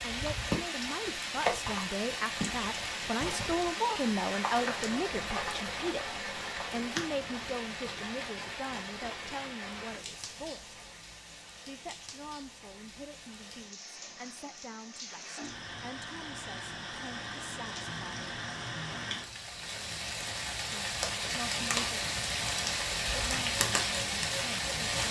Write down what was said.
And yet he made a mighty fuss one day after that when I stole a watermelon out of the nigger patch and ate it. And he made me go and give the niggers a dime without telling them what it was for. We fetched an armful and hid it in the weeds and sat down to rest, and Tom says he turned dissatisfied.